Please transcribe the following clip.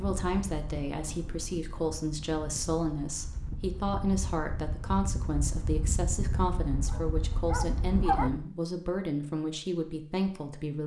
Several times that day, as he perceived Coulson's jealous sullenness, he thought in his heart that the consequence of the excessive confidence for which Coulson envied him was a burden from which he would be thankful to be relieved.